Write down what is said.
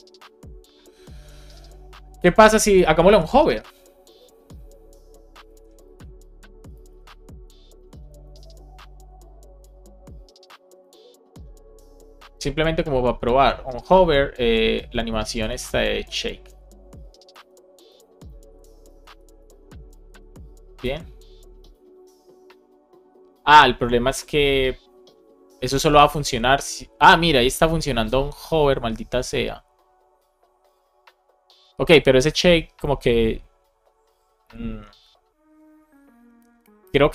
¿Qué pasa si acumula un hover? Simplemente como para probar un hover, la animación está de shake. Bien. El problema es que eso solo va a funcionar si... mira, ahí está funcionando un hover, maldita sea. Ok, pero ese shake como que... creo